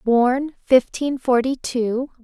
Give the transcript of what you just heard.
born 1542,